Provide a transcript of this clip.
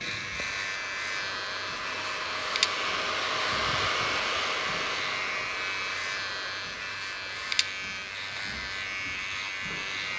(no speech)